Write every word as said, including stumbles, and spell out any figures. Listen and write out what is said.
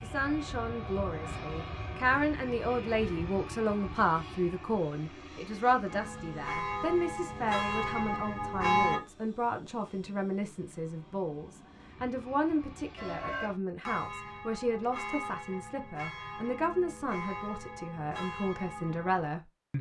The sun shone gloriously. Karen and the old lady walked along the path through the corn. It was rather dusty there. Then Missus Fairy would hum an old-time waltz and branch off into reminiscences of balls, and of one in particular at Government House, where she had lost her satin slipper, and the governor's son had brought it to her and called her Cinderella.